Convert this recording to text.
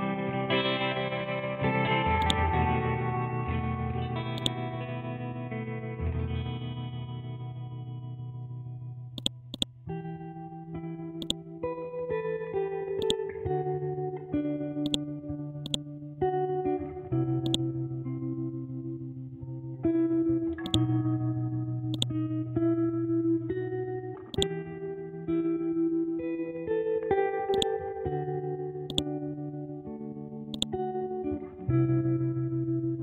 (no speech)